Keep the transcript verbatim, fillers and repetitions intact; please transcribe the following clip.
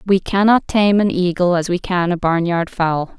We cannot tame an eagle as we can a barnyard fowl.